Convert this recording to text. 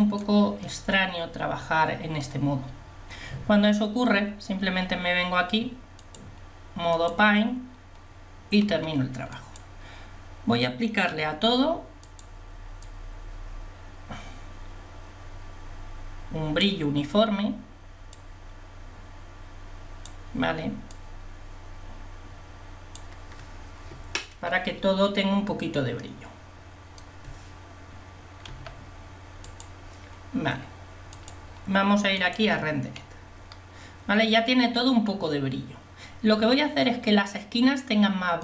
un poco extraño trabajar en este modo. Cuando eso ocurre, simplemente me vengo aquí, modo Paint, y termino el trabajo. Voy a aplicarle a todo un brillo uniforme, ¿vale? Para que todo tenga un poquito de brillo. Vale. Vamos a ir aquí a Render. ¿Vale? Ya tiene todo un poco de brillo. Lo que voy a hacer es que las esquinas tengan más